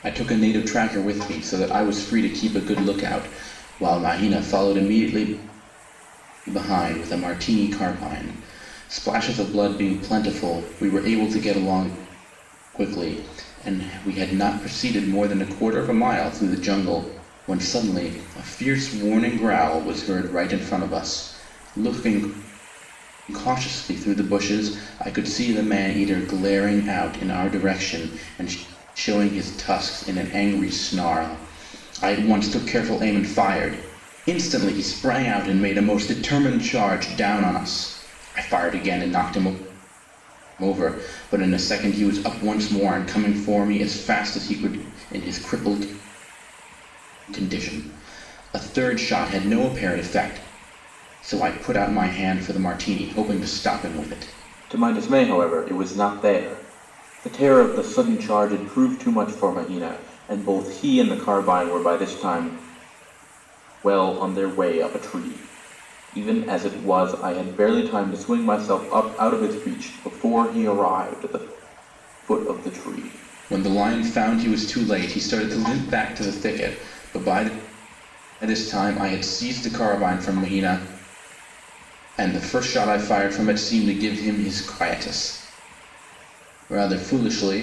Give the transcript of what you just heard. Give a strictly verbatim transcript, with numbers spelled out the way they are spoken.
I took a native tracker with me so that I was free to keep a good lookout, while Mahina followed immediately behind with a Martini carbine. Splashes of blood being plentiful, we were able to get along quickly, and we had not proceeded more than a quarter of a mile through the jungle when suddenly a fierce warning growl was heard right in front of us. Looking cautiously through the bushes, I could see the man-eater glaring out in our direction and sh showing his tusks in an angry snarl. I at once took careful aim and fired. Instantly he sprang out and made a most determined charge down on us. I fired again and knocked him over, but in a second he was up once more and coming for me as fast as he could in his crippled condition. A third shot had no apparent effect, so I put out my hand for the Martini, hoping to stop him with it. To my dismay, however, it was not there. The terror of the sudden charge had proved too much for Mahina, and both he and the carbine were by this time well on their way up a tree. Even as it was, I had barely time to swing myself up out of his reach before he arrived at the foot of the tree. When the lion found he was too late, he started to limp back to the thicket, but by this time I had seized the carbine from Mahina, and the first shot I fired from it seemed to give him his quietus. Rather foolishly,